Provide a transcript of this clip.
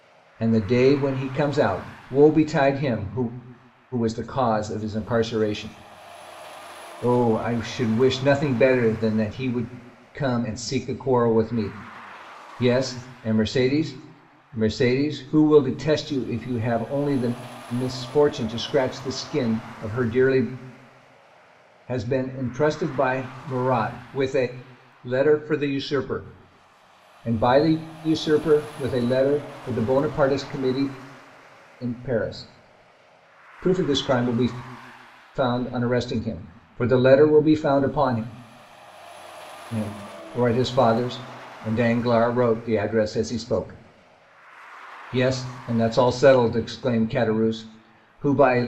And the day when he comes out, woe betide him who was the cause of his incarceration. Oh, I should wish nothing better than that he would come and seek a quarrel with me. Yes, and Mercedes, who will detest you if you have only the misfortune to scratch the skin of her dearly, has been entrusted by Murat with a letter for the usurper, and by the usurper with a letter for the Bonapartist committee in Paris. Proof of this crime will be found on arresting him, for the letter will be found upon him, or at his father's, and Danglars wrote the address as he spoke. Yes, and that's all settled, exclaimed Caderousse, who by